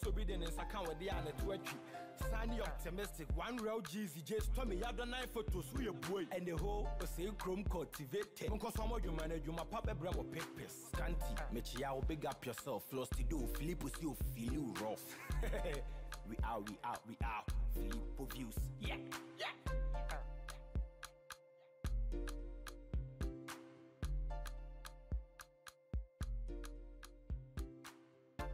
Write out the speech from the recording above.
So be the account with the other 20. Sunny optimistic, one real Jeezy, just told me you have the 9 photos with your boy. And the whole say chrome cultivated. Because some of you manage you my papa bravo papers. Scanty, Mechia will big up yourself, floss to do, Philippus you feel you rough. We are, Filippo views. Yeah.